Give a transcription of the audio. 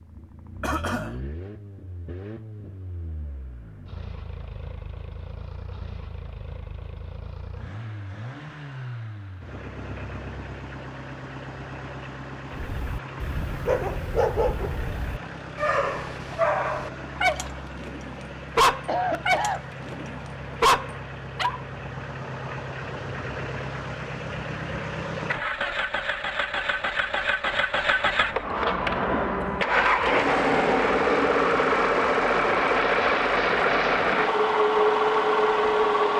(no speech)